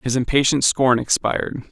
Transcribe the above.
His impatient scorn expired.